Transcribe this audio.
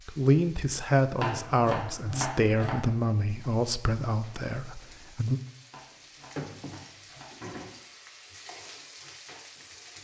leaned his head on his arms and stared at the mummy all spread out there.